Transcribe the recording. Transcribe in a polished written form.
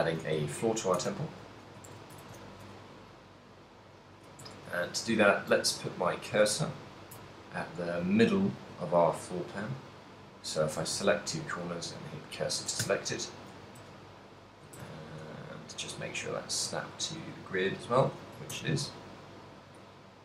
adding a floor to our temple. And to do that, let's put my cursor at the middle of our floor plan. So if I select 2 corners and hit cursor to select it, and just make sure that's snapped to the grid as well, which it is.